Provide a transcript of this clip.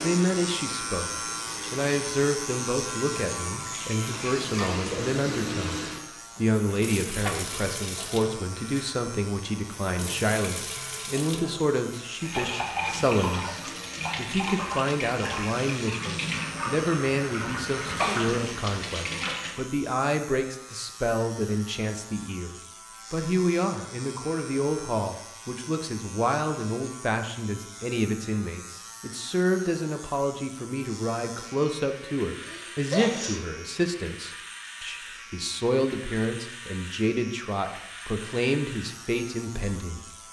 They met as she spoke, and I observed them both look at me and converse a moment in an undertone, the young lady apparently pressing the sportsman to do something which he declined shyly, and with a sort of sheepish sullenness. If he could find out a blind mission, never man would be so secure of conquest, but the eye breaks the spell that enchants the ear. But here we are, in the court of the old hall, which looks as wild and old-fashioned as any of its inmates. It served as an apology for me to ride close up to her, as if to her assistance. His soiled appearance and jaded trot proclaimed his fate impending.